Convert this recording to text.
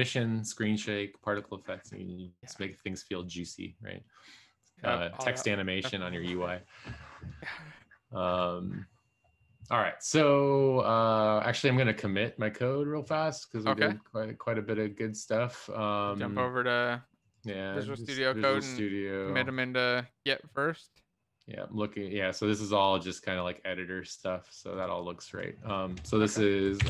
Emission, screen shake, particle effects, and you just make things feel juicy, right? Text animation on your UI. All right, so actually I'm going to commit my code real fast because we did quite a bit of good stuff. Jump over to Visual Studio Code and commit them into Git first. Yeah, I'm looking. Yeah, so this is all just kind of like editor stuff, so that all looks right. So this is